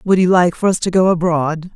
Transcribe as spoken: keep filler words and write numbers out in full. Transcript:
Would you like for us to go abroad?